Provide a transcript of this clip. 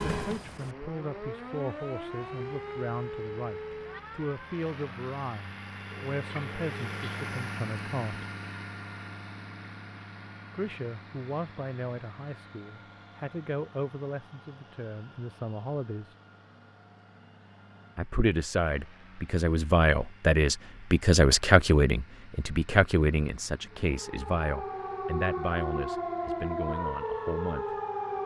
The coachman pulled up his 4 horses and looked round to the right, to a field of rye, where some peasants were sitting from a cart. Grisha, who was by now at a high school, had to go over the lessons of the term in the summer holidays. I put it aside because I was vile, that is, because I was calculating, and to be calculating in such a case is vile, and that vileness has been going on a whole month.